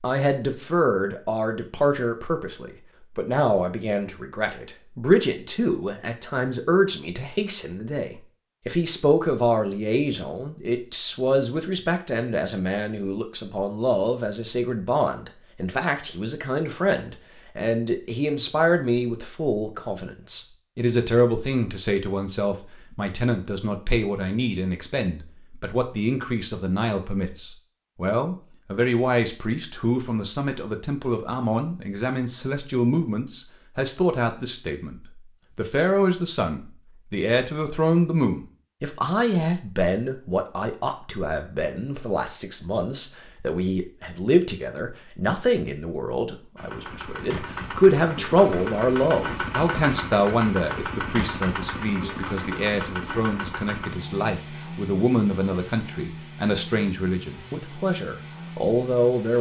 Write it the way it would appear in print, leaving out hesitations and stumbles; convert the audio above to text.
I had deferred our departure purposely, but now I began to regret it. Brigitte, too, at times urged me to hasten the day. If he spoke of our liaison, it was with respect and as a man who looks upon love as a sacred bond. In fact, he was a kind friend, and he inspired me with full confidence. It is a terrible thing to say to oneself, my tenant does not pay what I need and expend, but what the increase of the Nile permits. Well, a very wise priest, who from the summit of the temple of Ammon examines celestial movements, has thought out this statement. The pharaoh is the sun, the heir to the throne the moon. If I had been what I ought to have been for the last 6 months that we had lived together, nothing in the world, I was persuaded, could have troubled our love. How canst thou wonder if the priest are displeased because the heir to the throne has connected his life with a woman of another country and a strange religion? With pleasure, although there